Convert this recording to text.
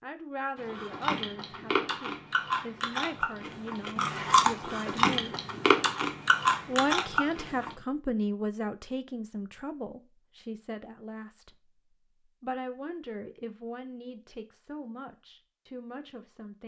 I'd rather the others have a key. It's my part, you know, replied May. One can't have company without taking some trouble, she said at last. But I wonder if one need take so much, too much of something.